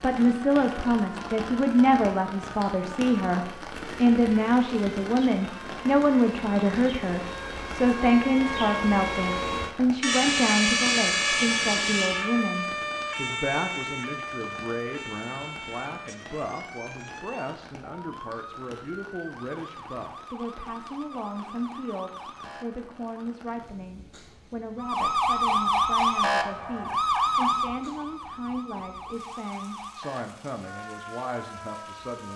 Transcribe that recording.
But Messala promised that he would never let his father see her, and that now she was a woman, no one would try to hurt her. So Thakin's heart melted, and she went down to the lake to consult the old woman. His back was a mixture of gray, brown, black, and buff, while his breasts and underparts were a beautiful reddish buff. They were passing along some fields where the corn was ripening, when a rabbit suddenly sprang out of their feet, and standing on his hind legs, it sang, "Saw him coming, and was wise enough to suddenly